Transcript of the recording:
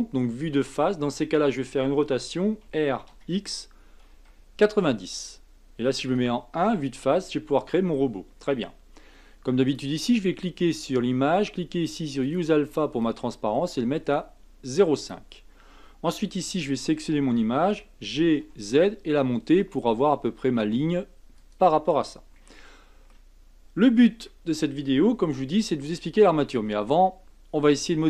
donc vue de face. Dans ces cas-là, je vais faire une rotation RX 90. Et là, si je me mets en 1, vue de face, je vais pouvoir créer mon robot. Très bien. Comme d'habitude ici, je vais cliquer sur l'image, cliquer ici sur Use Alpha pour ma transparence et le mettre à 0,5. Ensuite ici, je vais sélectionner mon image, G, Z et la monter pour avoir à peu près ma ligne par rapport à ça. Le but de cette vidéo, comme je vous dis, c'est de vous expliquer l'armature. Mais avant, on va essayer de